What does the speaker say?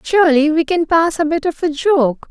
Surely we can pass a bit of a joke.